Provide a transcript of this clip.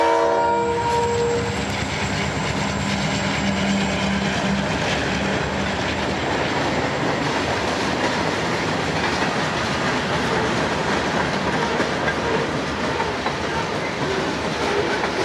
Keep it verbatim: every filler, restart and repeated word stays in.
(no speech)